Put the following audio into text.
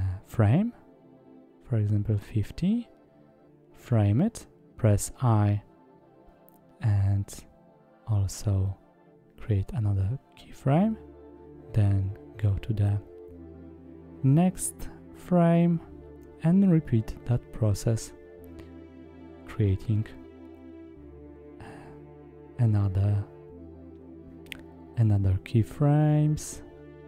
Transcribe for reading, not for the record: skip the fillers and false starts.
frame, for example 50, frame it, press I, and also create another keyframe, then go to the next frame and repeat that process, creating another keyframes,